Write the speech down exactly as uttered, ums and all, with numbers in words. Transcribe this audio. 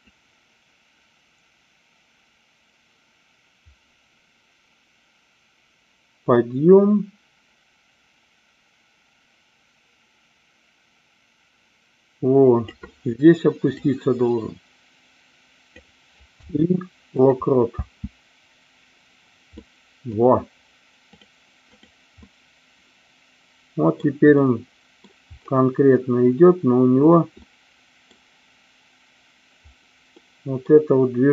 подъем, вот, здесь опуститься должен, и локрот, вот, вот теперь он конкретно идет, но у него вот это вот движение.